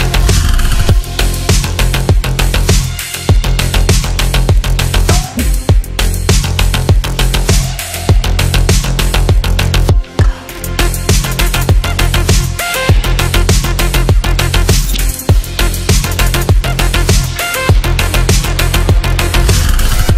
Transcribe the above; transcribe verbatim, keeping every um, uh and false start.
(no speech)